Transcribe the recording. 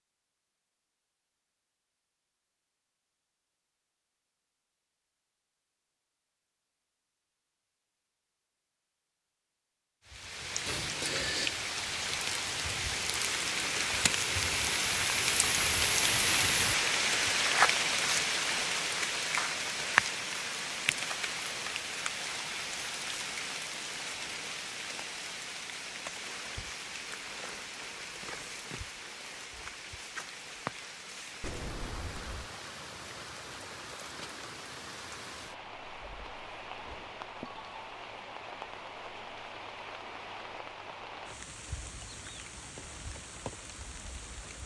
(no speech)